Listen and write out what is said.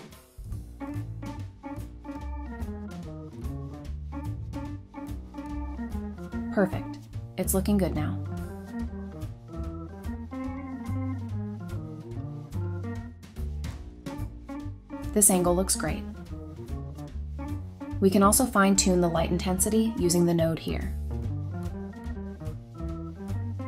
Perfect. It's looking good now. This angle looks great. We can also fine-tune the light intensity using the node here.